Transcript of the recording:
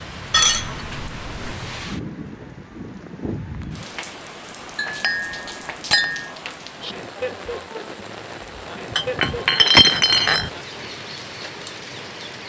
(no speech)